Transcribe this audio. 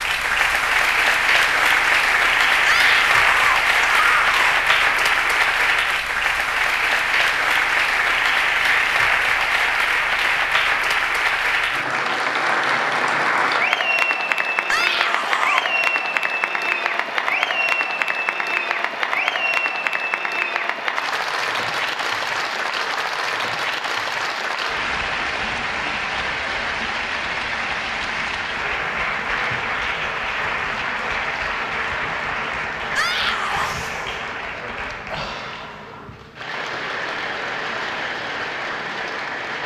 (no speech)